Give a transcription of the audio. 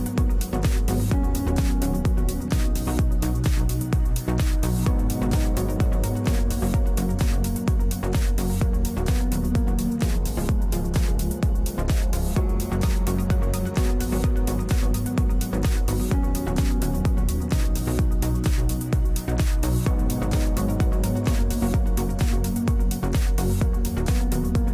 (no speech)